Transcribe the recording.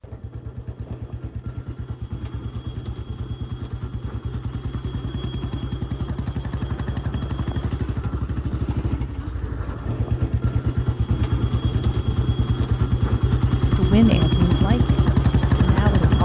winning.